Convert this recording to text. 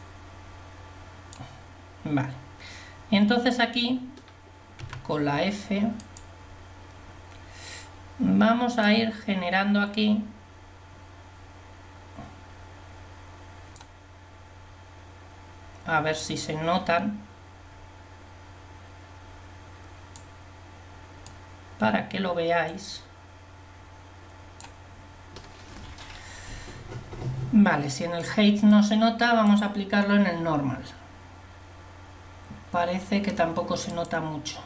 Vale, entonces aquí con la F vamos a ir generando aquí a ver si se notan para que lo veáis. Vale, si en el height no se nota, vamos a aplicarlo en el normal. Parece que tampoco se nota mucho.